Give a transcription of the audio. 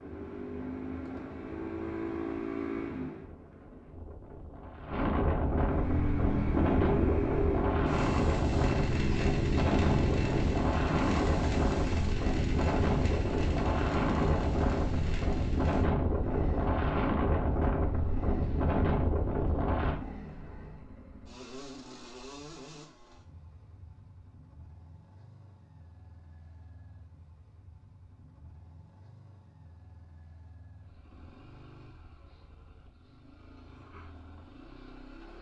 (no speech)